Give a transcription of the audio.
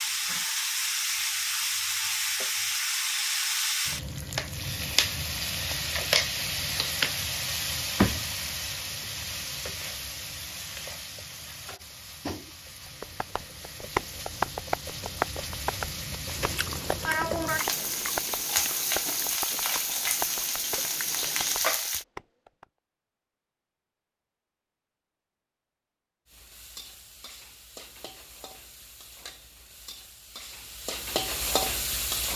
(no speech)